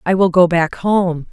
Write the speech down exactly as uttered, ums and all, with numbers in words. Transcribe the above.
I will go back home.